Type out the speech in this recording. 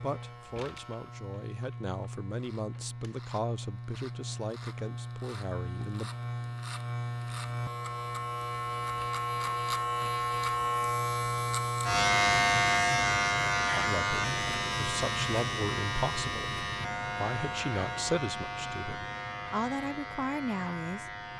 But Florence Mountjoy had now for many months been the cause of bitter dislike against poor Harry in the loving. If such love were impossible, why had she not said as much to him? All that I require now is,